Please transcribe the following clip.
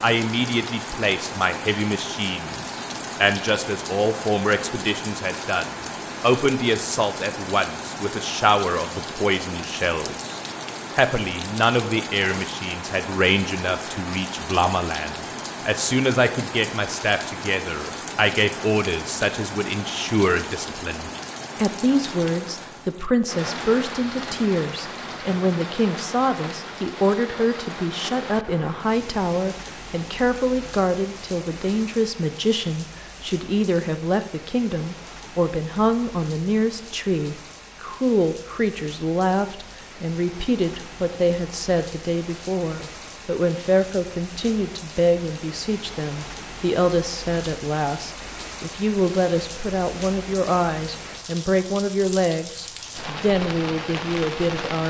I immediately placed my heavy machines, and just as all former expeditions had done, opened the assault at once with a shower of the poison shells. Happily, none of the air machines had range enough to reach Blamaland. As soon as I could get my staff together, I gave orders such as would ensure discipline. At these words, the princess burst into tears, and when the king saw this, he ordered her to be shut up in a high tower and carefully guarded till the dangerous magician should either have left the kingdom or been hung on the nearest tree. Cruel creatures laughed and repeated what they had said the day before, but when Ferko continued to beg and beseech them, the eldest said at last, "If you will let us put out one of your eyes and break one of your legs, then we will give you a bit of our